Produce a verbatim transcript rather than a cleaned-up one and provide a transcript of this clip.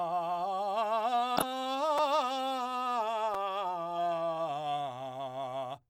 (no speech)